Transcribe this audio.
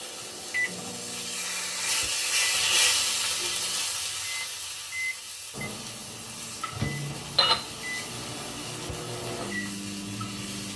(no speech)